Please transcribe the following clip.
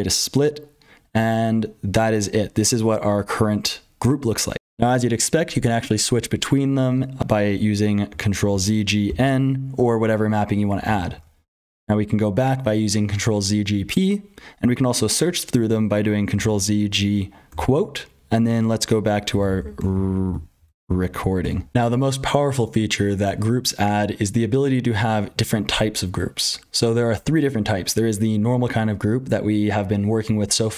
a split, and that is it. This is what our current group looks like. Now, as you'd expect, you can actually switch between them by using Ctrl+Z+G+N or whatever mapping you want to add. Now we can go back by using Ctrl+Z+G+P, and we can also search through them by doing Ctrl+Z+G+Quote, and then let's go back to our recording. Now, the most powerful feature that groups add is the ability to have different types of groups. So there are 3 different types. There is the normal kind of group that we have been working with so